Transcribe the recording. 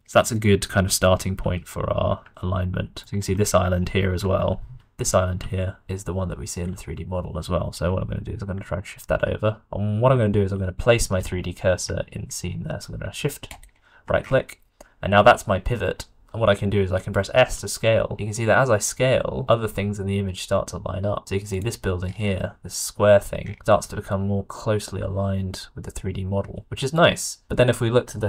So that's a good kind of starting point for our alignment. So you can see this island here as well. This island here is the one that we see in the 3D model as well. So what I'm going to do is I'm going to try and shift that over. And what I'm going to do is I'm going to place my 3D cursor in scene there. So I'm going to shift, right click, and now that's my pivot. And what I can do is I can press S to scale. You can see that as I scale, other things in the image start to line up. So you can see this building here, this square thing, starts to become more closely aligned with the 3D model, which is nice. But then if we look to the